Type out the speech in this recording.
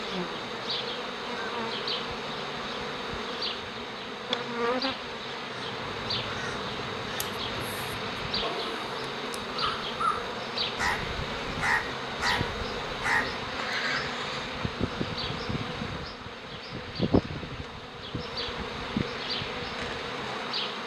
(no speech)